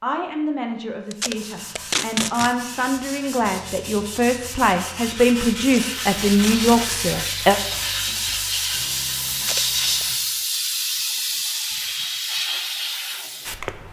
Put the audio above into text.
I am the manager of the theatre, and I'm thundering glad that your first play has been produced at the New York Theatre.